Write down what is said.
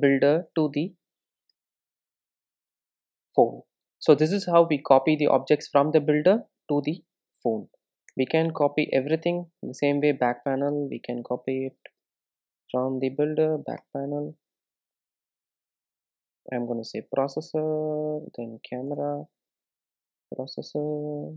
builder to the phone. So this is how we copy the objects from the builder to the phone. We can copy everything in the same way. Back panel, we can copy it from the builder, back panel. I'm going to say processor, then camera, processor,